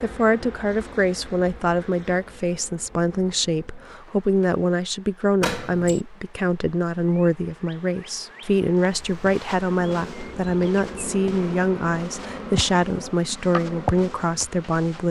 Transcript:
I fared to Cardiff Grace when I thought of my dark face and spindling shape, hoping that when I should be grown up I might be counted not unworthy of my race. Feet and rest your bright head on my lap, that I may not see in your young eyes the shadows my story will bring across their bonny blue.